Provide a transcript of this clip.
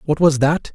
What was that?